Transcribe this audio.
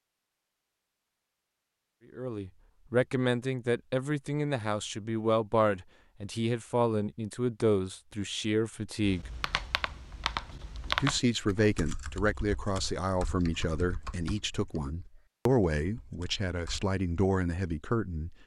early, recommending that everything in the house should be well barred, and he had fallen into a doze through sheer fatigue. 2 seats were vacant, directly across the aisle from each other, and each took one. The doorway, which had a sliding door and a heavy curtain,